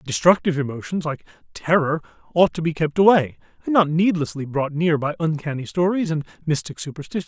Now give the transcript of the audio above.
Destructive emotions, like terror, ought to be kept away, and not needlessly brought near by uncanny stories and mystic superstitions.